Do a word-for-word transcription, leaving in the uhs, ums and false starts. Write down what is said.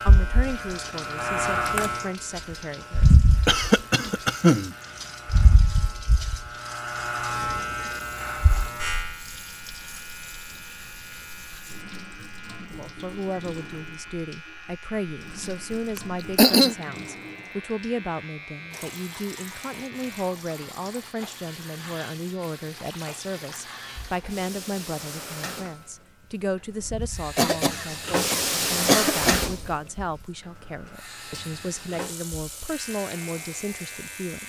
On returning to his quarters, he sent for a French secretary first. For whoever would do his duty, I pray you, so soon as my big gun sounds, which will be about midday, that you do incontinently hold ready all the French gentlemen who are under your orders at my service, by command of my brother the King of France, to go to the said assault along the French forces, and hope that, with God's help, we shall carry it. This was connected to more personal and more disinterested feeling.